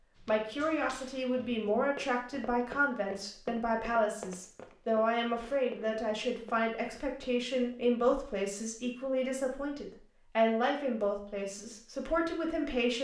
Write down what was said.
My curiosity would be more attracted by convents than by palaces, though I am afraid that I should find expectation in both places equally disappointed, and life in both places supported with impatience